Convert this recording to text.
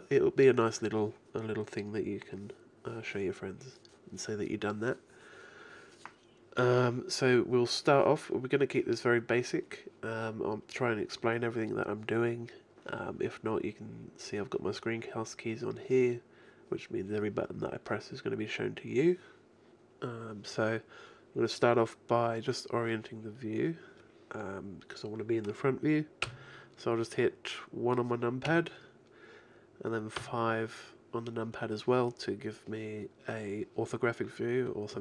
it will be a nice little thing that you can show your friends and say that you've done that. So we'll start off. We're going to keep this very basic. I'll try and explain everything that I'm doing. If not, you can see I've got my screencast keys on here, which means every button that I press is going to be shown to you. So I'm going to start off by just orienting the view, because I want to be in the front view. So I'll just hit 1 on my numpad, and then 5 on the numpad as well to give me a orthographic view or something